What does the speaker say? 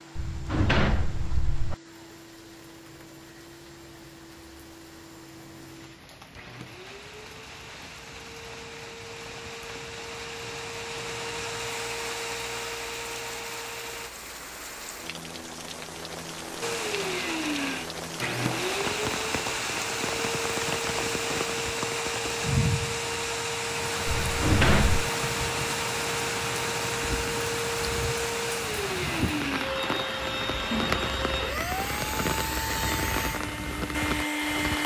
(no speech)